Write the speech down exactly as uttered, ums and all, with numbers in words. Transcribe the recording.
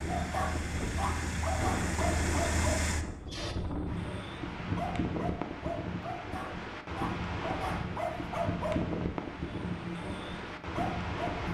(no speech)